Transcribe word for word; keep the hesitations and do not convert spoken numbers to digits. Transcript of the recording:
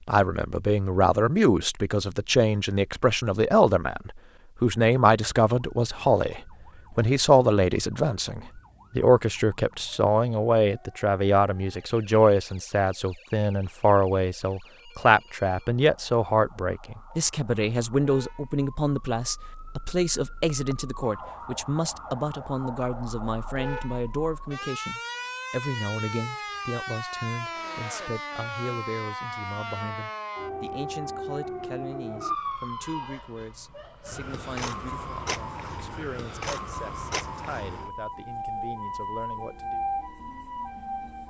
I remember being rather amused because of the change in the expression of the elder man, whose name I discovered was Holly, when he saw the ladies advancing. The orchestra kept sawing away at the Traviata music, so joyous and sad, so thin and far away, so claptrap and yet so heartbreaking. This cabaret has windows opening upon the place, a place of exit into the court, which must abut upon the gardens of my friend by a door of communication. Every now and again the outlaws turned and sped a hail of arrows into the mob behind them. The ancients call it Kalonese, from two Greek words signifying beautiful isle. Experience excess to satiety without the inconvenience of learning what to do.